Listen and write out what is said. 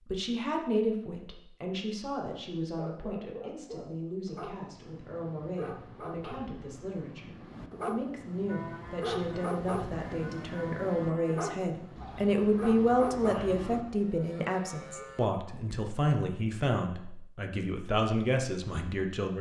But she had native wit, and she saw that she was on the point of instantly losing caste with Earl Moray on account of this literature. Minx knew that she had done enough that day to turn Earl Moray's head, and it would be well to let the effect deepen in absence. Walked until finally he found, I give you 1,000 guesses, my dear children,